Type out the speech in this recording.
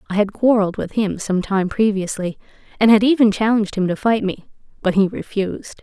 I had quarreled with him some time previously, and had even challenged him to fight me, but he refused.